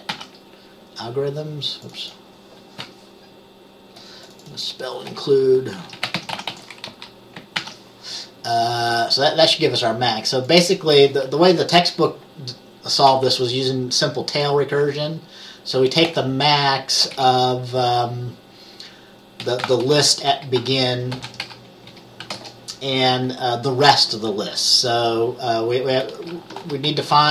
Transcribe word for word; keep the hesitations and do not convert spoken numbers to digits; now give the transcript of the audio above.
algorithms. Oops. Spell include. Uh, so that, that should give us our max. So basically, the, the way the textbook solved this was using simple tail recursion. So we take the max of um, the, the list at begin and uh, the rest of the list. So uh, we, we, we need to find